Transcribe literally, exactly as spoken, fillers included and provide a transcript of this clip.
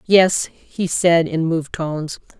"Yes," he said in moved tones.